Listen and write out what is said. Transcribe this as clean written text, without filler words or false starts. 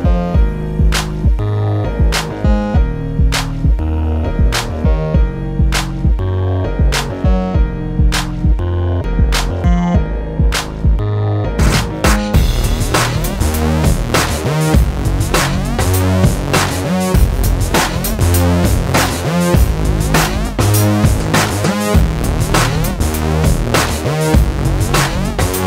(no speech)